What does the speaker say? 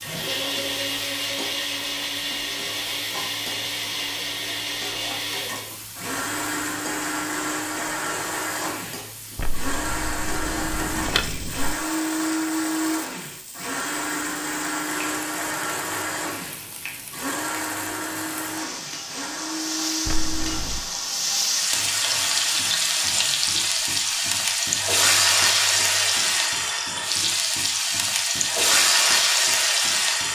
(no speech)